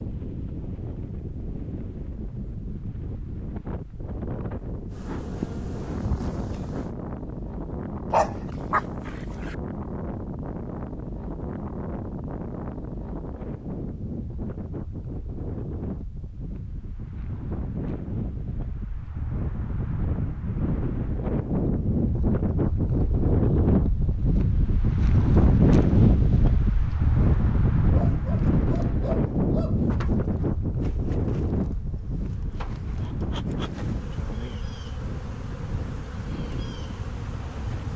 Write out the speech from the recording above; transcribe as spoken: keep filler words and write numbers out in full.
Johnny.